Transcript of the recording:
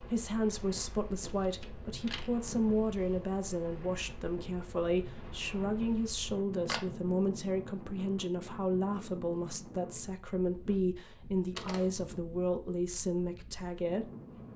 His hands were spotless white, but he poured some water in a basin and washed them carefully, shrugging his shoulders with a momentary comprehension of how laughable must that sacrament be in the eyes of the worldly Sim MacTaggart.